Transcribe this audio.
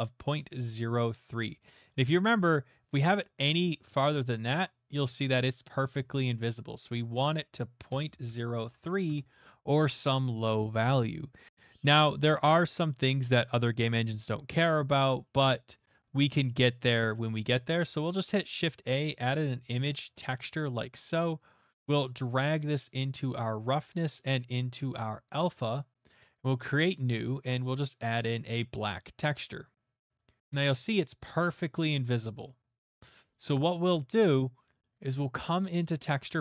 of 0.03. And if you remember, if we have it any farther than that, you'll see that it's perfectly invisible. So we want it to 0.03 or some low value. Now, there are some things that other game engines don't care about, but we can get there when we get there. So we'll just hit Shift-A, add an image texture like so. We'll drag this into our roughness and into our alpha. We'll create new, and we'll just add in a black texture. Now you'll see it's perfectly invisible. So what we'll do is we'll come into texture